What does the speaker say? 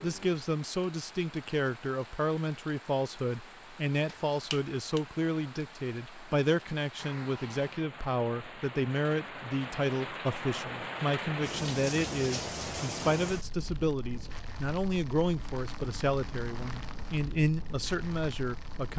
This gives them so distinct a character of parliamentary falsehood, and that falsehood is so clearly dictated by their connection with executive power that they merit the title official. My conviction that it is, in spite of its disabilities, not only a growing force but a salutary one, and in a certain measure a